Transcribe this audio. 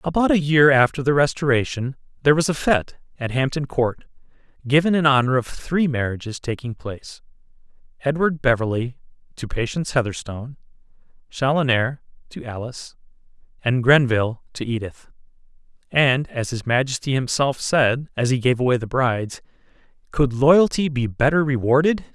About a year after the Restoration, there was a fête at Hampton Court, given in honor of 3 marriages taking place: Edward Beverley to Patience Heatherstone, Challoner to Alice, and Grenville to Edith. And, as His Majesty himself said as he gave away the brides, "Could loyalty be better rewarded?"